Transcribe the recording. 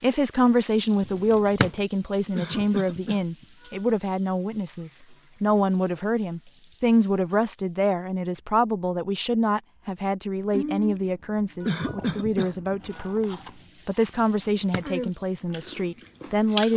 If his conversation with the wheelwright had taken place in a chamber of the inn, it would have had no witnesses. No one would have heard him. Things would have rested there, and it is probable that we should not have had to relate any of the occurrences which the reader is about to peruse. But this conversation had taken place in the street, then lighted